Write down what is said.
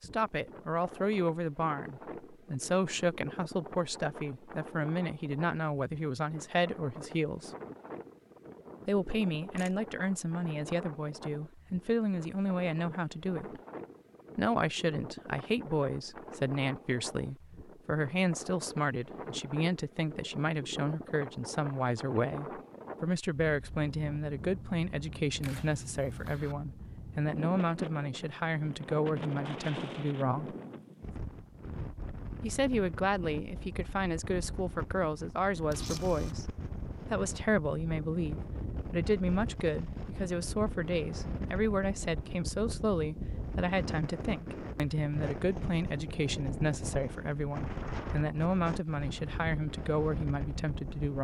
Stop it, or I'll throw you over the barn. And so shook and hustled poor Stuffy that for a minute he did not know whether he was on his head or his heels. They will pay me, and I'd like to earn some money as the other boys do, and fiddling is the only way I know how to do it. No, I shouldn't. I hate boys, said Nan fiercely, for her hands still smarted, and she began to think that she might have shown her courage in some wiser way. For Mr. Bear explained to him that a good plain education is necessary for everyone, and that no amount of money should hire him to go where he might be tempted to do wrong. He said he would gladly if he could find as good a school for girls as ours was for boys. That was terrible, you may believe, but it did me much good, because it was sore for days, and every word I said came so slowly that I had time to think. I explained to him that a good plain education is necessary for everyone, and that no amount of money should hire him to go where he might be tempted to do wrong.